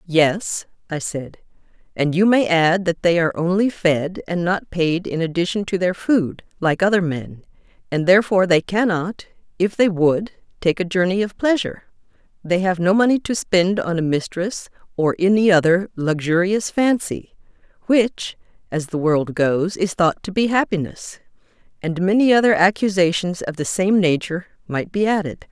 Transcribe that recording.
"Yes," I said, "and you may add that they are only fed and not paid in addition to their food, like other men, and therefore they cannot, if they would, take a journey of pleasure. They have no money to spend on a mistress or any other luxurious fancy, which, as the world goes, is thought to be happiness." And many other accusations of the same nature might be added.